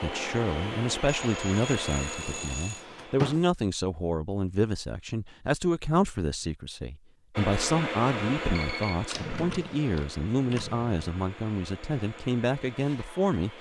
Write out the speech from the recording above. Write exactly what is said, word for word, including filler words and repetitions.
But surely, and especially to another scientific man, there was nothing so horrible in vivisection as to account for this secrecy, and by some odd leap in my thoughts, the pointed ears and luminous eyes of Montgomery's attendant came back again before me